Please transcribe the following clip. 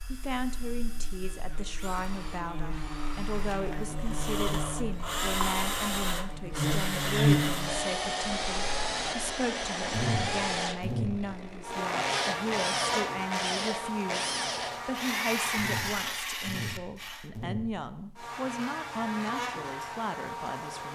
He found her in tears at the shrine of Balder, and although it was considered a sin for a man and woman to exchange words in the sacred temple, he spoke to her again, making known his love. The hero, still angry, refused, but he hastened at once to Ingeborg, and young was not unnaturally flattered by this